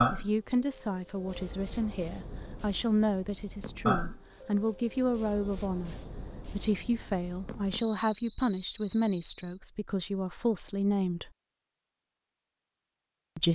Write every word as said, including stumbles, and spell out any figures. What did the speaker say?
If you can decipher what is written here, I shall know that it is true, and will give you a robe of honour. But if you fail, I shall have you punished with many strokes, because you are falsely named."